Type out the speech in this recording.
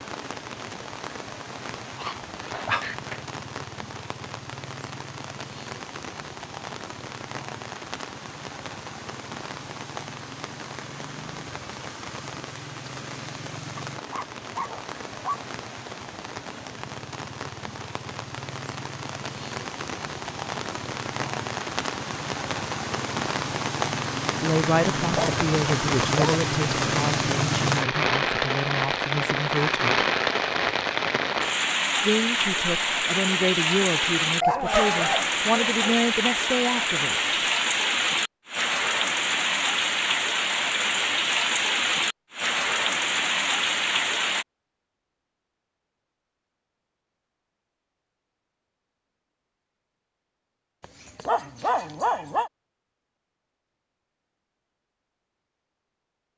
Lay right across the field of which little it takes to cause change, she heard him ask a little optimism encouragement. James, he took at any rate a year or two to make his proposal, wanted to be married the next day afterwards.